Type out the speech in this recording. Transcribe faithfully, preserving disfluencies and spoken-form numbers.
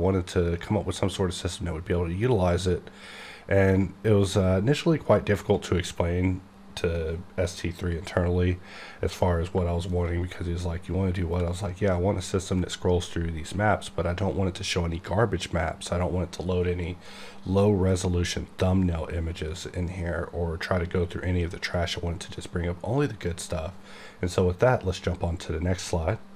wanted to come up with some sort of system that would be able to utilize it, and it was uh, initially quite difficult to explain to S T three internally as far as what I was wanting, because he was like, you want to do what? I was like, yeah, I want a system that scrolls through these maps, but I don't want it to show any garbage maps. I don't want it to load any low resolution thumbnail images in here or try to go through any of the trash. I want it to just bring up only the good stuff. And so with that, let's jump on to the next slide.